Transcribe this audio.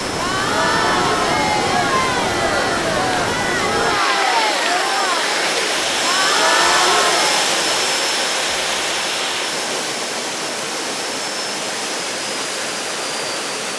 (no speech)